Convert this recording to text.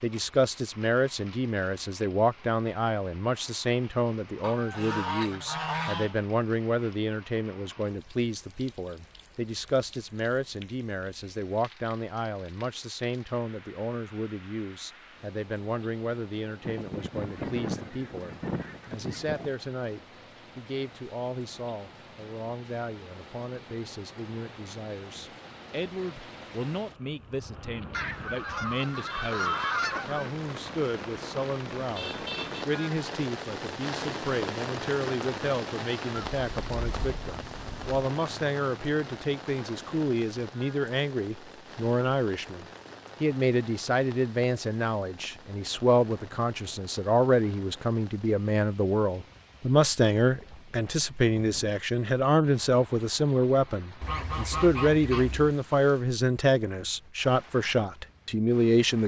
They discussed its merits and demerits as they walked down the aisle in much the same tone that the owners would have used had they been wondering whether the entertainment was going to please the people. They discussed its merits and demerits as they walked down the aisle in much the same tone that the owners would have used had they been wondering whether the entertainment was going to please the people. As he sat there tonight, he gave to all he saw a wrong value, and upon it based his ignorant desires. Edward will not make this attempt without tremendous courage. Calhoun stood with sullen brow, gritting his teeth like a beast of prey momentarily withheld from making attack upon its victim, while the mustanger appeared to take things as coolly as if neither angry nor an Irishman. He had made a decided advance in knowledge, and he swelled with the consciousness that already he was coming to be a man of the world. The mustanger, anticipating this action, had armed himself with a similar weapon, and stood ready to return the fire of his antagonist, shot for shot. Humiliation